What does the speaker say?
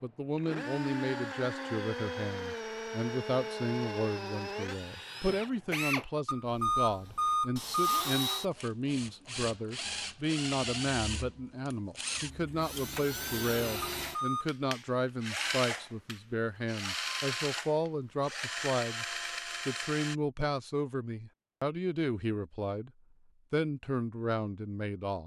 But the woman only made a gesture with her hand, and without saying a word went away. Put everything unpleasant on God, and sit and suffer means, brothers, being not a man but an animal. He could not replace the rail, and could not drive in the spikes with his bare hands. I shall fall and drop the flag. The train will pass over me. How do you do? He replied, then turned round and made off.